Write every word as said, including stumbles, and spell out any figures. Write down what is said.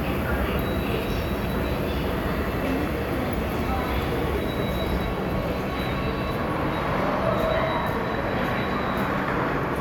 (no speech)